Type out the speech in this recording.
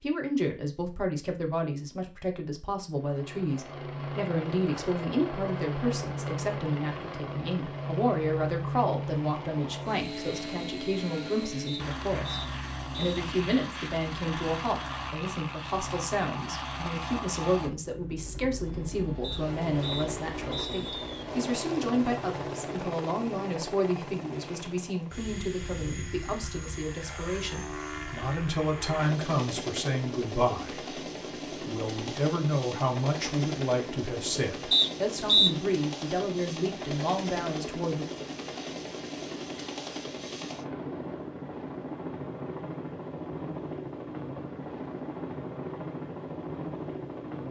Few were injured, as both parties kept their bodies as much protected as possible by the trees, never indeed exposing any part of their persons except in the act of taking aim. A warrior rather crawled than walked on each flank, so as to catch occasional glimpses into the forest, and every few minutes the band came to a halt and listened for hostile sounds, with an acuteness of organs that would be scarcely conceivable to a man in a less natural state. These were soon joined by others, until a long line of swarthy figures was to be seen clinging to the cover with the obstinacy of desperation. Not until a time comes for saying goodbye will we ever know how much we would like to have said. Without stopping to breathe, the Delawares leaped in long bounds toward the